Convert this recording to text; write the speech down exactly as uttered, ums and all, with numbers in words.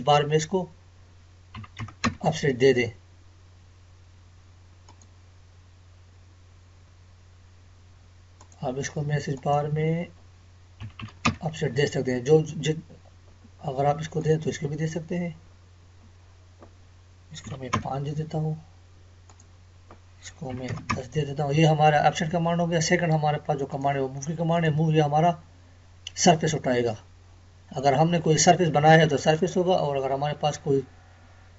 बार में इसको ऑफसेट दे दें। अब इसको मैसेज बार में ऑफसेट दे सकते हैं, जो जित अगर आप इसको दें तो इसको भी दे सकते हैं। इसको मैं पाँच दे देता हूँ, इसको मैं दस दे देता हूँ। ये हमारा ऑफसेट कमांड हो गया। सेकंड हमारे पास जो कमांड है वो मूव की कमांड है। मूव ये हमारा सरफेस उठाएगा। अगर हमने कोई सरफेस बनाया है तो सरफेस होगा, और अगर हमारे पास कोई